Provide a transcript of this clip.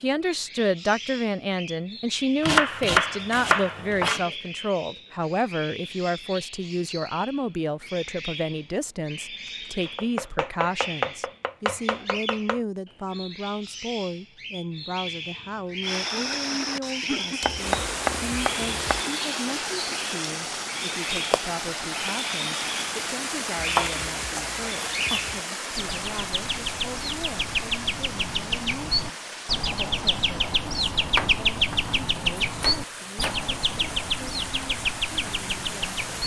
He understood Dr. Van Anden, and she knew her face did not look very self-controlled. However, if you are forced to use your automobile for a trip of any distance, take these precautions. You see, Reddy knew that Farmer Brown's boy and Browser the Hound were over in the old pasture, and he had nothing to fear. If you take the proper precautions, the chances are you will not be hurt. Okay, Peter Rabbit was over there, and he didn't really know that.